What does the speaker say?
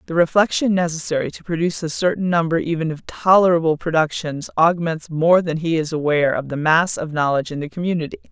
The reflection necessary to produce a certain number even of tolerable productions augments more than he is aware of the mass of knowledge in the community.